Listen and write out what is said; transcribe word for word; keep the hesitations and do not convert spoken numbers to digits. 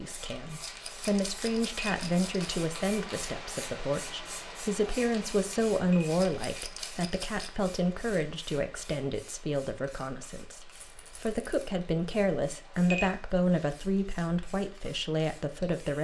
can. When the strange cat ventured to ascend the steps of the porch, his appearance was so unwarlike that the cat felt encouraged to extend its field of reconnaissance. For the cook had been careless, and the backbone of a three-pound whitefish lay at the foot of the